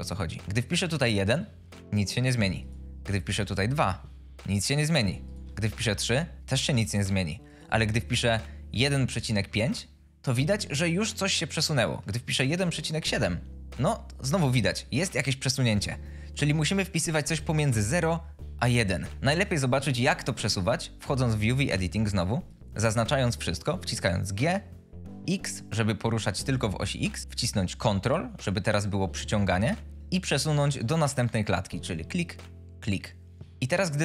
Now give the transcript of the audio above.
O co chodzi? Gdy wpiszę tutaj 1, nic się nie zmieni. Gdy wpiszę tutaj 2, nic się nie zmieni. Gdy wpiszę 3, też się nic nie zmieni. Ale gdy wpiszę 1,5, to widać, że już coś się przesunęło. Gdy wpiszę 1,7, no znowu widać, jest jakieś przesunięcie. Czyli musimy wpisywać coś pomiędzy 0 a 1. Najlepiej zobaczyć, jak to przesuwać, wchodząc w UV Editing znowu, zaznaczając wszystko, wciskając G, X, żeby poruszać tylko w osi X, wcisnąć Ctrl, żeby teraz było przyciąganie i przesunąć do następnej klatki, czyli klik, klik. I teraz, gdy